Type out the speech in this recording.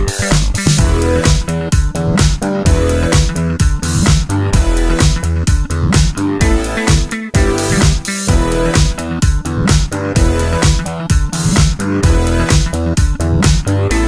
(no speech)